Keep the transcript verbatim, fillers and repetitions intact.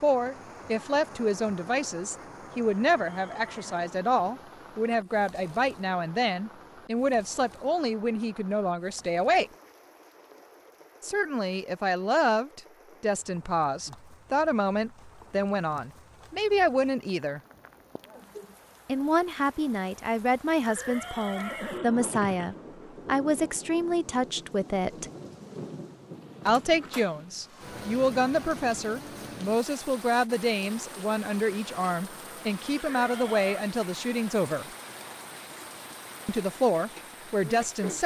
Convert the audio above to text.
For, if left to his own devices, he would never have exercised at all, would have grabbed a bite now and then, and would have slept only when he could no longer stay awake. Certainly, if I loved... Destin paused, thought a moment, then went on. Maybe I wouldn't either. In one happy night, I read my husband's poem, The Messiah. I was extremely touched with it. I'll take Jones. You will gun the professor. Moses will grab the dames, one under each arm, and keep him out of the way until the shooting's over. To the floor, where Destin sat.